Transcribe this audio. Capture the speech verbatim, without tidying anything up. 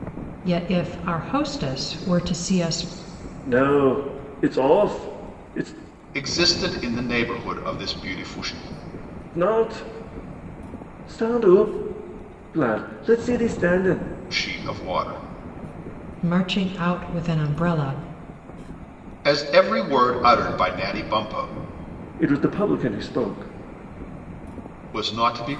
Yet if our hostess were to see us... No, it's off. It's... existed in the neighborhood of this beautiful ship. Not. Stand up. Lad, let's see thee standing. Sheet of water. Marching out with an umbrella. As every word uttered by Natty Bumppo... It was the publican who spoke. ...was not to be